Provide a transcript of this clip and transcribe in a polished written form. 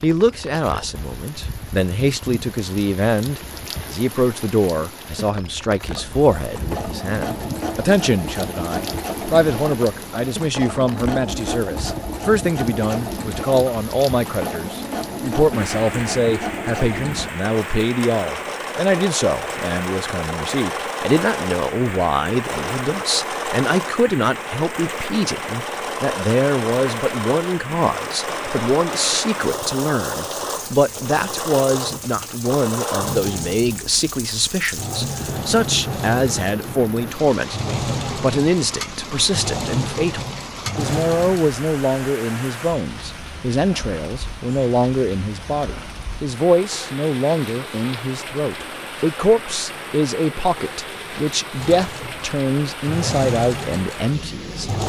He looked at us a moment, then hastily took his leave and, as he approached the door, I saw him strike his forehead with his hand. "Attention," shouted I. "Private Hornibrook, I dismiss you from Her Majesty's service." The first thing to be done was to call on all my creditors, report myself and say, "Have patience, and I will pay thee all." And I did so, and was kindly received. I did not know why they did this, and I could not help repeating that there was but one cause, but one secret to learn. But that was not one of those vague, sickly suspicions, such as had formerly tormented me, but an instinct, persistent and fatal. His marrow was no longer in his bones. His entrails were no longer in his body. His voice no longer in his throat. A corpse is a pocket which death turns inside out and empties.